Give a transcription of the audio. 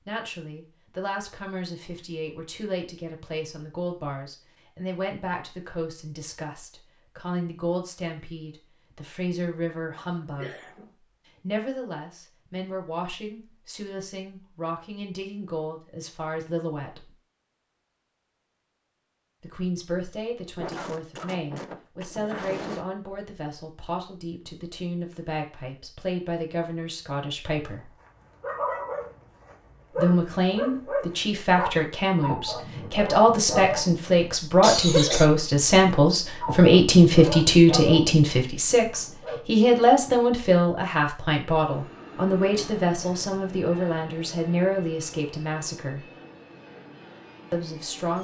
Naturally, the last comers of '58 were too late to get a place on the gold bars, and they went back to the coast in disgust, calling the gold stampede the Fraser River humbug. Nevertheless, men were washing, sluicing, rocking, and digging gold as far as Lillooet. The Queen's birthday, the 24th of May, was celebrated on board the vessel pottle deep to the tune of the bagpipes played by the governor's Scottish piper. Though Maclean, the chief factor at Kamloops, kept all the specks and flakes brought to his post as samples from 1852 to 1856, he had less than would fill a half-pint bottle. On the way to the vessel, some of the overlanders had narrowly escaped a massacre. Of strong